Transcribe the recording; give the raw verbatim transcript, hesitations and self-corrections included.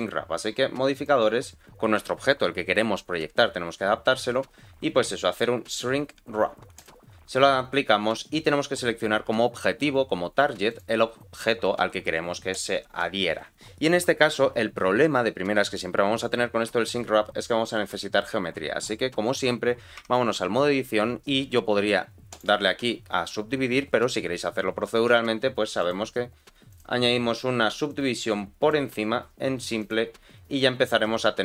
wrap. Así que modificadores con nuestro objeto, el que queremos proyectar, tenemos que adaptárselo y pues eso, hacer un shrink wrap. Se lo aplicamos y tenemos que seleccionar como objetivo, como target, el objeto al que queremos que se adhiera. Y en este caso, el problema de primeras que siempre vamos a tener con esto del shrink wrap es que vamos a necesitar geometría. Así que, como siempre, vámonos al modo edición y yo podría darle aquí a subdividir, pero si queréis hacerlo proceduralmente, pues sabemos que añadimos una subdivisión por encima en simple y ya empezaremos a tener